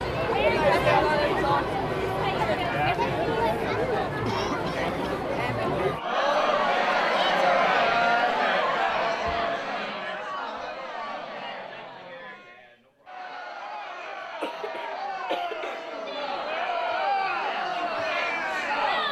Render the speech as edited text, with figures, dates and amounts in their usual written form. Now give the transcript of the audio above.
(no speech)